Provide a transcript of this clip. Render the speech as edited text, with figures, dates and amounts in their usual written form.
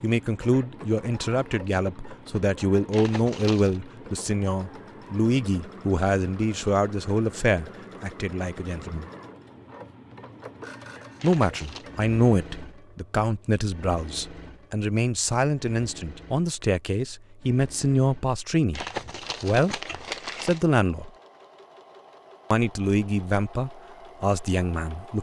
You may conclude your interrupted gallop so that you will owe no ill will to Signor Luigi, who has indeed throughout this whole affair acted like a gentleman. No matter, I know it. The Count knit his brows and remained silent an instant. On the staircase, he met Signor Pastrini. "Well?" said the landlord. "Money to Luigi Vampa?" asked the young man,